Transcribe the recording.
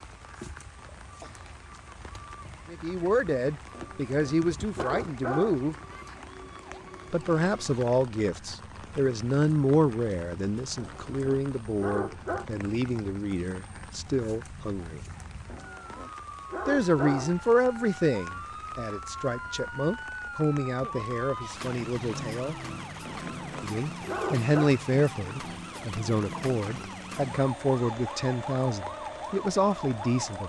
He were dead because he was too frightened to move. But perhaps of all gifts, there is none more rare than this of clearing the board and leaving the reader still hungry. "There's a reason for everything," added Striped Chipmunk, combing out the hair of his funny little tail. And Henley Fairford, of his own accord, had come forward with 10,000. It was awfully decent of